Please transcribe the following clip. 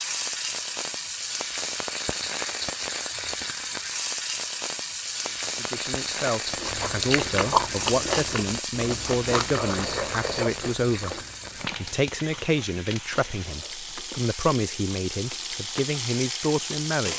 The tradition itself has also of what settlements made for their governance after it was over, and takes an occasion of entrapping him, from the promise he made him of giving him his daughter in marriage,